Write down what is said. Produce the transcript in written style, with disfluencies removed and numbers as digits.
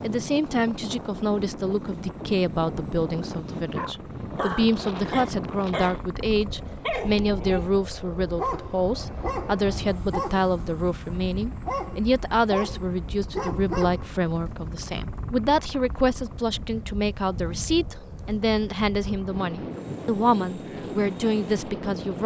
At the same time, Chichikov noticed a look of decay about the buildings of the village. The beams of the huts had grown dark with age, many of their roofs were riddled with holes, others had but the tile of the roof remaining, and yet others were reduced to the rib-like framework of the same. With that he requested Plushkin to make out the receipt, and then handed him the money. "The woman, we are doing this because you